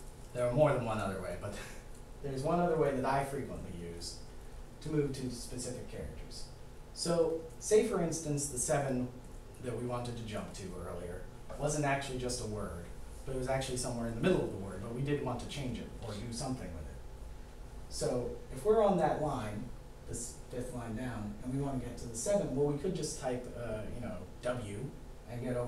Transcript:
There are more than one other way, but there's one other way that I frequently use to move to specific characters. So say for instance the 7 that we wanted to jump to earlier wasn't actually just a word, but it was actually somewhere in the middle of the word, but we did want to change it or do something with it. So if we're on that line, this 5th line down, and we want to get to the 7, well, we could just type, W and get over